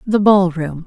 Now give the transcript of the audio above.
The ballroom.